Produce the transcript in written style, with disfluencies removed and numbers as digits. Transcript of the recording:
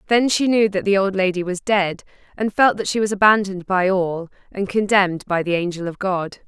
Then she knew that the old lady was dead, and felt that she was abandoned by all, and condemned by the angel of God.